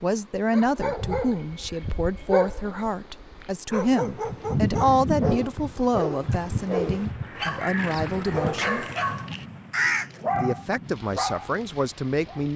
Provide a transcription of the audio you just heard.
Was there another to whom she had poured forth her heart as to him, and all that beautiful flow of fascinating and unrivalled emotion? The effect of my sufferings was to make me